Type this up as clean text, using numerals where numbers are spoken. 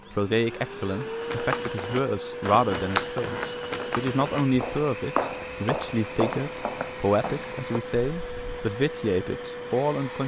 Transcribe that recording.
prosaic excellence affected his verse rather than his prose, which is not only fervid, richly figured, poetic, as we say, but vitiated all unconsciously